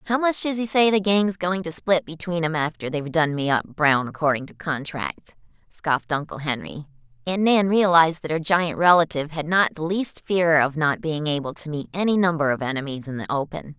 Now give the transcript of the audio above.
How much does he say the gang's going to split between 'em after they've done me up brown according to contract?" scoffed Uncle Henry. And Nan realized that her giant relative had not the least fear of not being able to meet any number of enemies in the open.